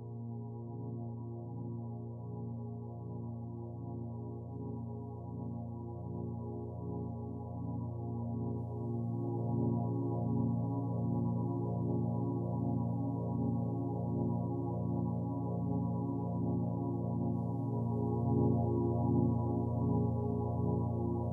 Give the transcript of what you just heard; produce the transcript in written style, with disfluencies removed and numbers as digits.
(no speech)